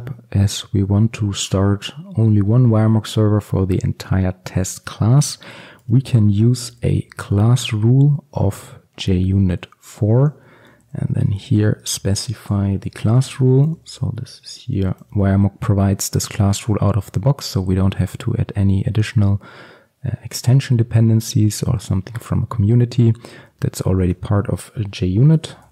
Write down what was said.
as we want to start only one Wiremock server for the entire test class, we can use a class rule of JUnit4 and then here specify the class rule. So this is here, Wiremock provides this class rule out of the box, so we don't have to add any additional extension dependencies or something from a community. That's already part of JUnit.